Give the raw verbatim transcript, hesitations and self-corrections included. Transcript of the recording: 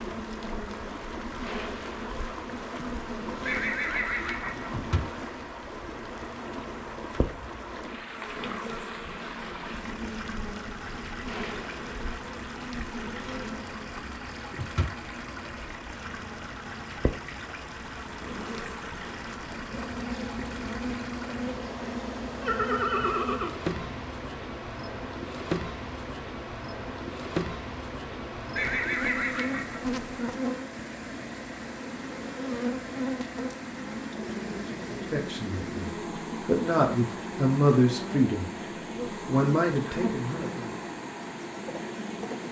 Affectionately, but not with a mother's freedom. One might have taken her.